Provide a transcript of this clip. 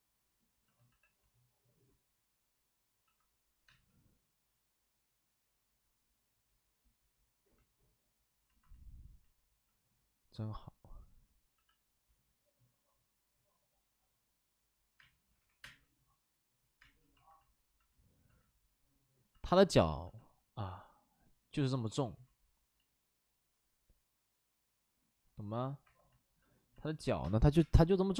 真好。他的脚啊，就是这么重，懂吗？他的脚呢，他就这么重。